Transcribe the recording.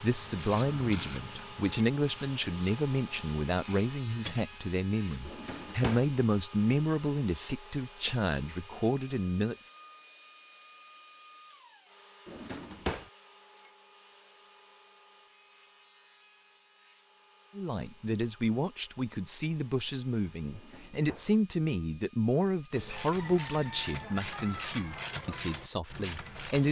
This sublime regiment, which an Englishman should never mention without raising his hat to their memory, had made the most memorable and effective charge recorded in military. Light that as we watched we could see the bushes moving, and it seemed to me that more of this horrible bloodshed must ensue, he said softly, and